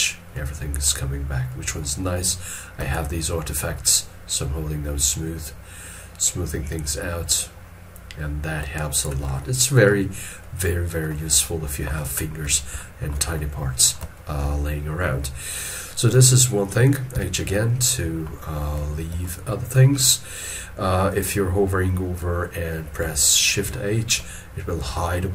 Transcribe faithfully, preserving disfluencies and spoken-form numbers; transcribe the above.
everything is coming back, which one's nice. I have these artifacts, so I'm holding them smooth, smoothing things out, and that helps a lot. It's very, very, very useful if you have fingers and tiny parts uh, laying around. So this is one thing, H again, to uh, leave other things. Uh, if you're hovering over and press Shift H, it will hide